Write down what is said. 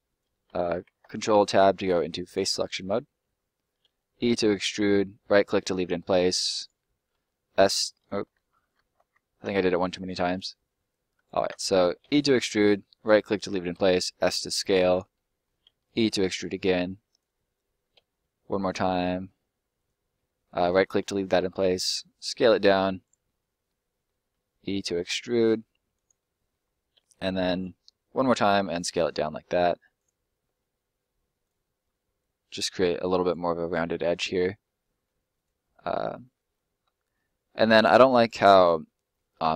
Control tab to go into face selection mode, E to extrude, right click to leave it in place, S, oh, I think I did it one too many times. Alright, so E to extrude, right click to leave it in place, S to scale, E to extrude again, one more time, right click to leave that in place, scale it down, E to extrude, and then one more time and scale it down like that. Just create a little bit more of a rounded edge here. And then I don't like how